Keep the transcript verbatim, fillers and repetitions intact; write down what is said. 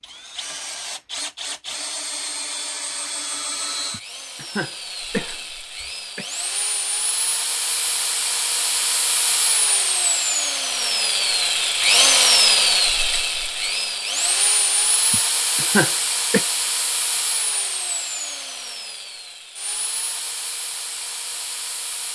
(no speech)